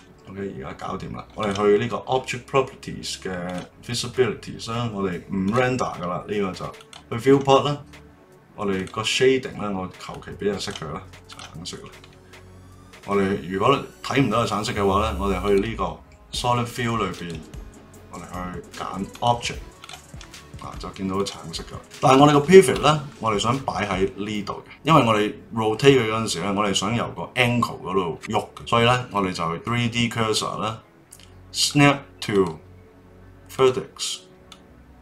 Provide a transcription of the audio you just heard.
OK， 而家搞掂啦。我哋去呢個 Object Properties 嘅 Visibilities 啦，我哋唔 render 噶啦，呢個就去 Viewport 啦。我哋個 shading 咧，我求其俾隻色佢啦，橙色啦。我哋如果睇唔到係橙色嘅話咧，我哋去呢個 Solid Fill 裏邊，我哋去揀 Object。就見到橙色㗎，但係我哋個 pivot 咧，我哋想擺喺呢度嘅，因為我哋 rotate 佢嗰陣時咧，我哋想由個 ankle 嗰度喐嘅，所以咧我哋就 3D cursor 咧 snap to vertex